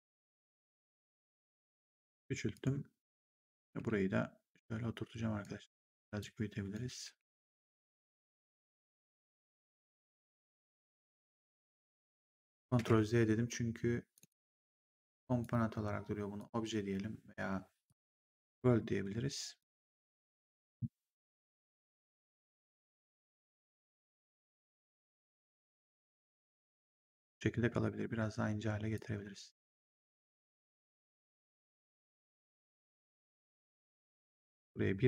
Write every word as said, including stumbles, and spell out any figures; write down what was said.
Küçülttüm. Burayı da şöyle oturtacağım arkadaşlar. Birazcık büyütebiliriz. Ctrl Z dedim çünkü komponent olarak duruyor, bunu obje diyelim veya world diyebiliriz. Bu şekilde kalabilir. Biraz daha ince hale getirebiliriz. Buraya bir